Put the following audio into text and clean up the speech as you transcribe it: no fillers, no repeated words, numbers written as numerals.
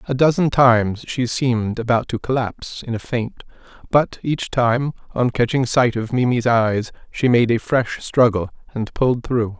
A dozen times she seemed about to collapse in a faint, but each time, on catching sight of Mimi's eyes, she made a fresh struggle and pulled through.